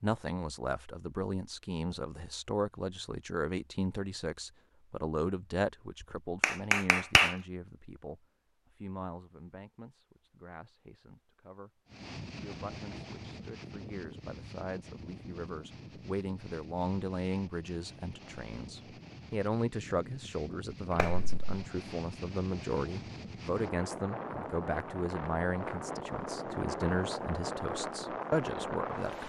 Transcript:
Nothing was left of the brilliant schemes of the historic legislature of 1836 but a load of debt which crippled for many years the energy of the people, a few miles of embankments which the grass hastened to cover, a few abutments which stood for years by the sides of leafy rivers, waiting for their long-delaying bridges and trains. He had only to shrug his shoulders at the violence and untruthfulness of the majority, vote against them, and go back to his admiring constituents, to his dinners and his toasts. Judges were of that